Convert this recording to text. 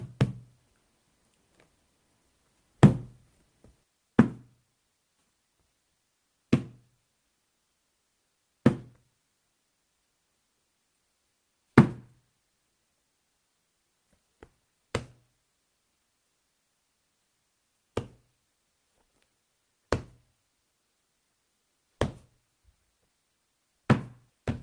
(no speech)